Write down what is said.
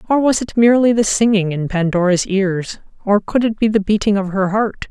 Or was it merely the singing in Pandora's ears? Or could it be the beating of her heart?